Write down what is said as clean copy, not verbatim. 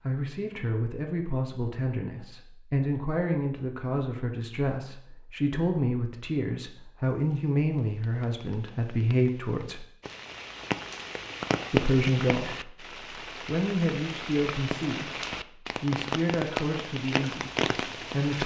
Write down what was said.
I received her with every possible tenderness, and inquiring into the cause of her distress, she told me with tears how inhumanely her husband had behaved towards her. The Persian Gulf. When we had reached the open sea, we steered our course to the Indies, and the